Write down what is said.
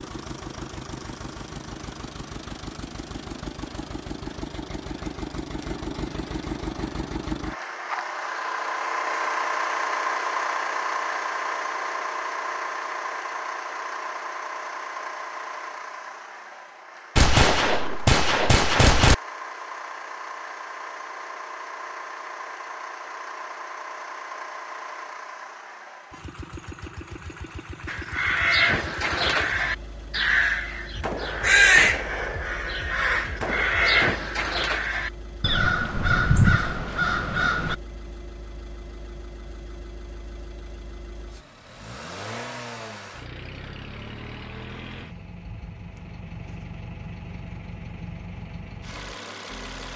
(no speech)